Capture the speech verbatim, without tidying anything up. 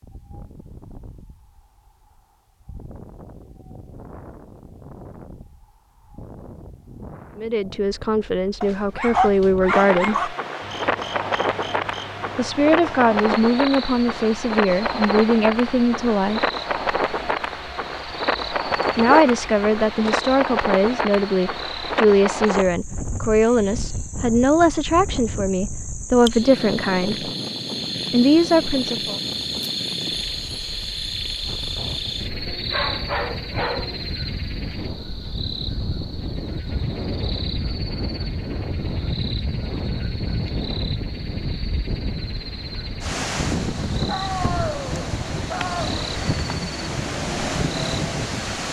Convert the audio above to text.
Committed to his confidence, knew how carefully we were guarded. The Spirit of God was moving upon the face of the earth and breathing everything into life. Now I discovered that the historical plays, notably Julius Caesar and Coriolanus, had no less attraction for me, though of a different kind. And these are principles.